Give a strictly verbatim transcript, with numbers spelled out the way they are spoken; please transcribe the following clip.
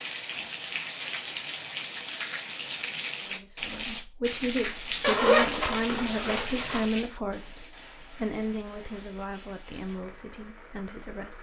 Which he did, taking out the time he had left his home in the forest, and ending with his arrival at the Emerald City and his arrest.